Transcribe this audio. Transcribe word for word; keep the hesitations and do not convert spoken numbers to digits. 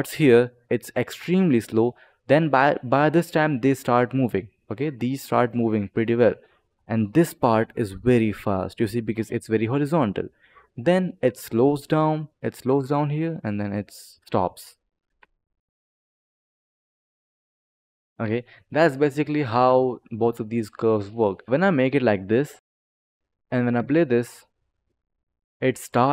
here it's extremely slow. Then by by this time they start moving. Okay, these start moving pretty well, and this part is very fast, you see, because it's very horizontal. Then it slows down, it slows down here, and then it stops. Okay, that's basically how both of these curves work. When I make it like this and when I play this, it starts